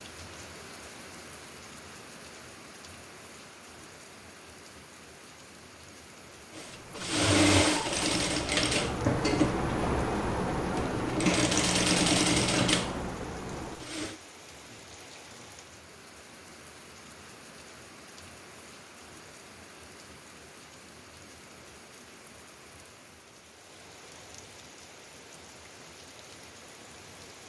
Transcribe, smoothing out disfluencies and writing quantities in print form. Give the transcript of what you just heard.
(no speech)